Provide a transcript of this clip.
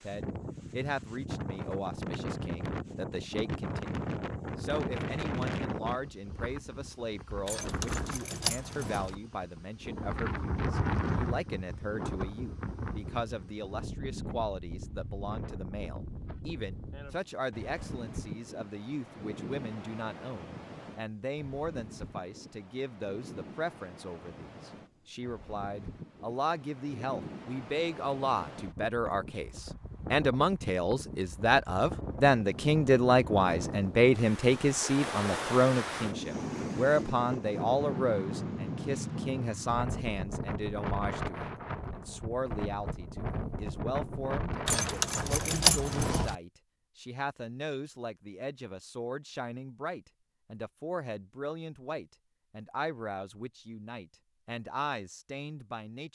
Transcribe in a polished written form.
Ted, it hath reached me, O auspicious king, that the sheikh continued. So if anyone enlarge in praise of a slave girl and wish to enhance her value by the mention of her beauties, he likeneth her to a youth, because of the illustrious qualities that belong to the male. Even such are the excellencies of the youth which women do not own, and they more than suffice to give those the preference over these. She replied, Allah give thee health. We beg Allah to better our case. And among tales is that of, then the king did likewise and bade him take his seat on the throne of kingship, whereupon they all arose and kissed King Hassan's hands and did homage to him, and swore lealty to him. Is well formed and with sloping shoulders dight. She hath a nose like the edge of a sword shining bright, and a forehead brilliant white, and eyebrows which unite, and eyes stained by nature.